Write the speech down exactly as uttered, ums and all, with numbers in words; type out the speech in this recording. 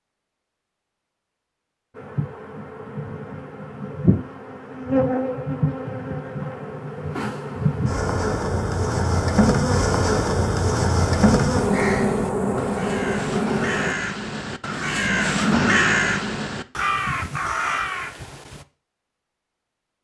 (no speech)